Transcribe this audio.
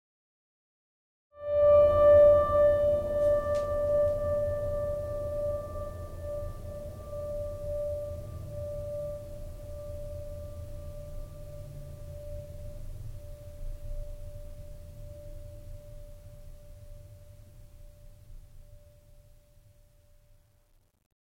(no speech)